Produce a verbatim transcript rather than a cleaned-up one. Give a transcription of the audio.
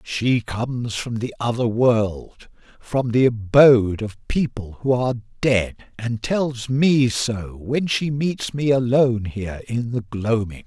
She comes from the other world, from the abode of people who are dead, and tells me so when she meets me alone here in the gloaming.